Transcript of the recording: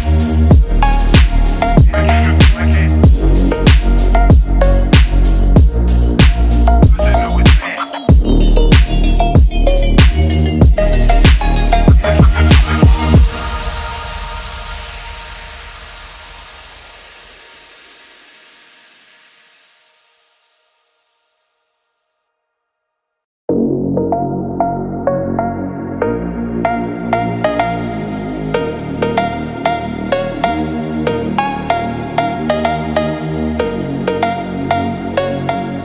(no speech)